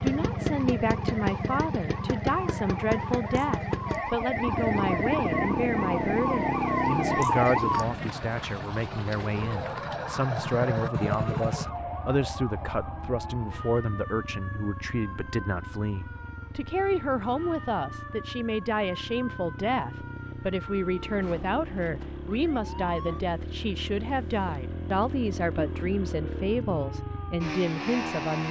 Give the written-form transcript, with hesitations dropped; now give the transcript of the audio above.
Do not send me back to my father to die some dreadful death, but let me go my way and bear my burden." Municipal guards of lofty stature were making their way in, some striding over the omnibus, others through the cut, thrusting before them the urchin, who retreated but did not flee. "To carry her home with us, that she may die a shameful death. But if we return without her, we must die the death she should have died. All these are but dreams and fables, and dim hints of unreal